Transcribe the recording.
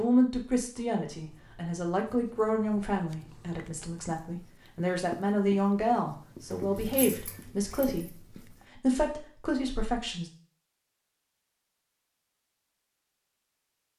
woman to Christianity, and has a likely grown young family, added Mr. McSnagley. And there's that mannerly young gal, so well behaved, Miss Clitty. In fact, Clitty's perfections